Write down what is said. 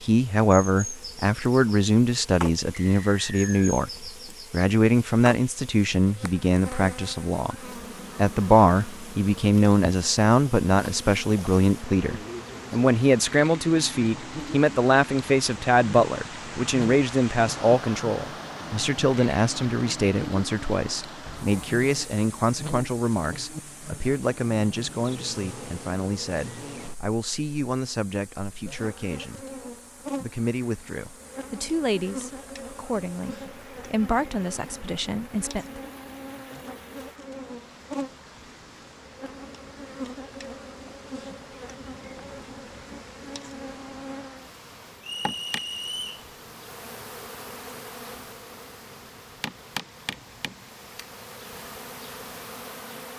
He, however, afterward resumed his studies at the University of New York. Graduating from that institution, he began the practice of law. At the bar, he became known as a sound but not especially brilliant pleader. And when he had scrambled to his feet, he met the laughing face of Tad Butler, which enraged him past all control. Mr. Tilden asked him to restate it once or twice, made curious and inconsequential remarks, appeared like a man just going to sleep, and finally said, "I will see you on the subject on a future occasion." The committee withdrew. The two ladies, accordingly, embarked on this expedition and spent